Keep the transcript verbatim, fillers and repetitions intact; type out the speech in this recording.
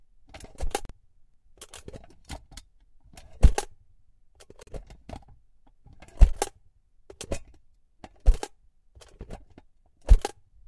(no speech)